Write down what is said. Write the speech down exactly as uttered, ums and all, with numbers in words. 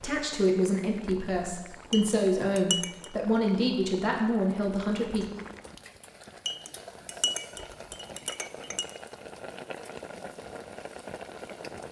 Attached to it was an empty purse, Quinceau's own, that one indeed which had that morn held the hundred people.